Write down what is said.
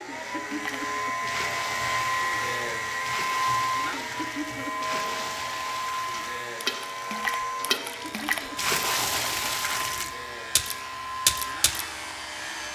(no speech)